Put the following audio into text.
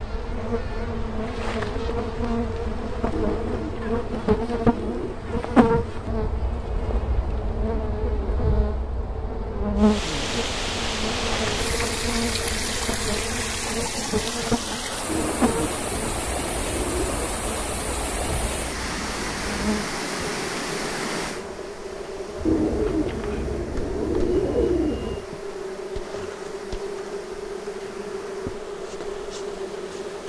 (no speech)